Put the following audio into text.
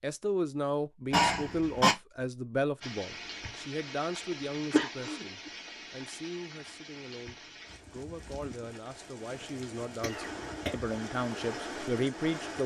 Esther was now being spoken of as the belle of the ball. She had danced with young Mr. Preston, and seeing her sitting alone, Grover called her and asked her why she was not dancing. Neighboring townships where he preached the